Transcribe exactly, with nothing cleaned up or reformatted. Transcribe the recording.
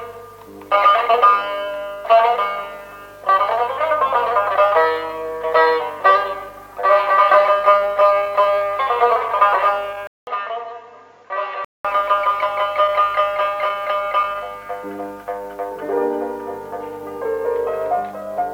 (no speech)